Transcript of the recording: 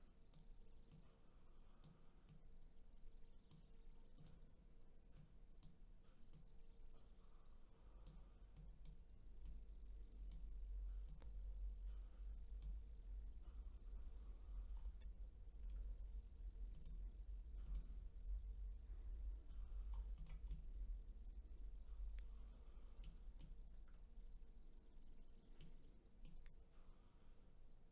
(no speech)